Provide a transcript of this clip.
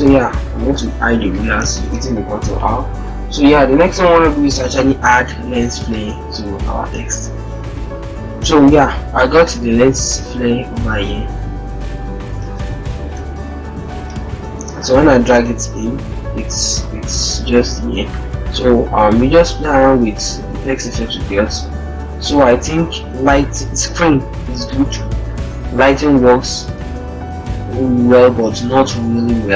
So yeah, I'm going to hide the rulers using the Ctrl R. So yeah, the next thing I want to do is actually add lens flare to our text. So yeah, I got the lens flare over here. So when I drag it in, it's just here. So we just play around with the text effect we get. So I think light screen is good. Lighting works well, but not really well.